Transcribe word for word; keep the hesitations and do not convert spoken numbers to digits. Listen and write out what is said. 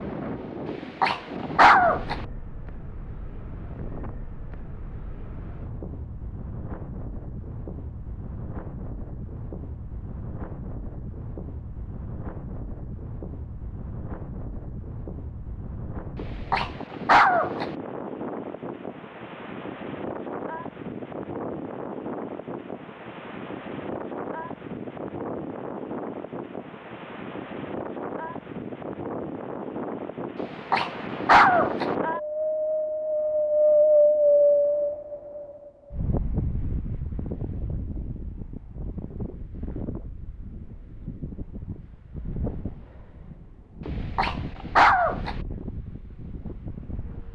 (no speech)